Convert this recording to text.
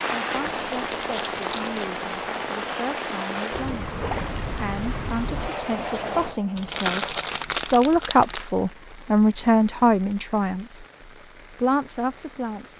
Advanced left fist is maneuvered for the first time in his life, and, under pretence of crossing himself, stole a cupful and returned home in triumph. Glance after glance